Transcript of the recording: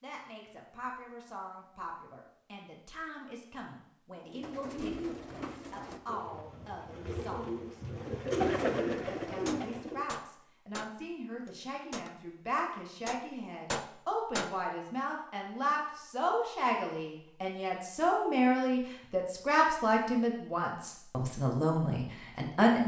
That makes a popular song popular, and the time is coming when it will take the place of all other songs." Suddenly Grandma found a piece of brass, and on seeing her the Shaggy Man threw back his shaggy head, opened wide his mouth, and laughed so shaggily and yet so merrily that Scraps liked him at once.